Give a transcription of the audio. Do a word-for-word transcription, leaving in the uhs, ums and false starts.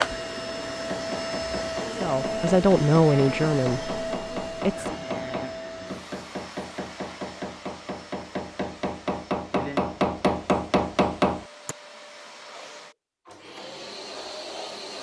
No, because I don't know any German. It's...